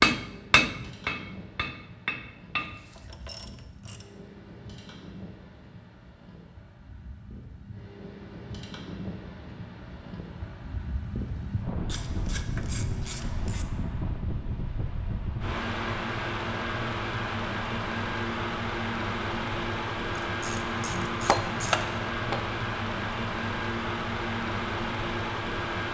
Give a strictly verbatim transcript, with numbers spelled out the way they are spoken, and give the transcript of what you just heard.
(no speech)